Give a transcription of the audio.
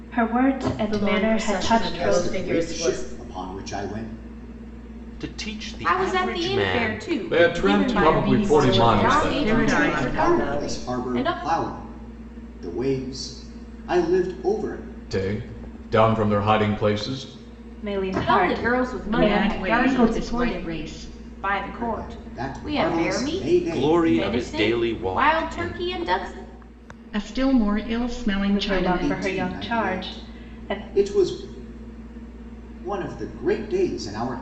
Her words and manner had touched Rose figures upon which I went. To teach the average man. Too. They had tramped probably 40 miles then. This harbor plowed. The waves. I lived over it. Day, down from their hiding places. Maylene Hart, the girls with money guarded this white race by the court. We have bear meat, glory of his daily walk, wild turkey and ducks. A still more ill-smelling child for her young charge. It was one of the great days in our